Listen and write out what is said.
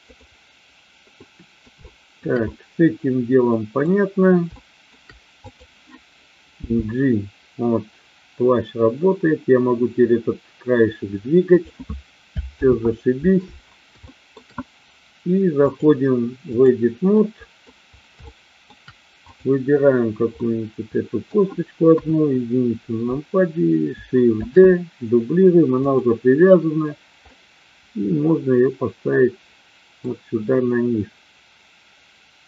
Так, с этим делом понятно. G, вот, плащ работает. Я могу теперь этот краешек двигать. Все, зашибись. И заходим в Edit Mode. Выбираем какую-нибудь эту косточку одну, единицу на нампаде, Shift D, дублируем, она уже привязана. И можно ее поставить вот сюда на низ.